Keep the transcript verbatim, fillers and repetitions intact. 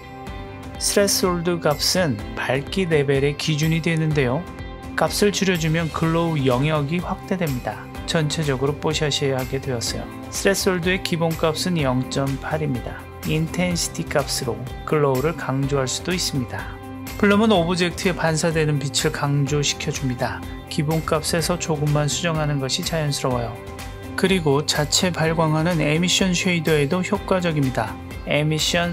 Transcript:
스레스홀드 값은 밝기 레벨의 기준이 되는데요. 값을 줄여주면 글로우 영역이 확대됩니다. 전체적으로 뽀샤시에 하게 되었어요. 스레스홀드의 기본값은 영 점 팔입니다. 인텐시티 값으로 글로우를 강조할 수도 있습니다. 플럼은 오브젝트에 반사되는 빛을 강조시켜줍니다. 기본값에서 조금만 수정하는 것이 자연스러워요. 그리고 자체 발광하는 에미션 쉐이더에도 효과적입니다. 에미션